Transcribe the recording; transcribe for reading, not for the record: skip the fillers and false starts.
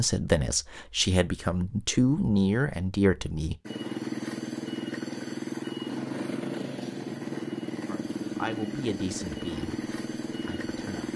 said Venice. She had become too near and dear to me. I will be a decent being.